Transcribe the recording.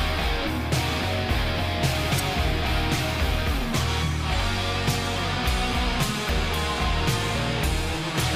(no speech)